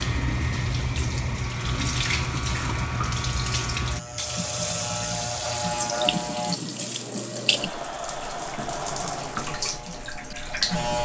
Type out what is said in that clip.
(no speech)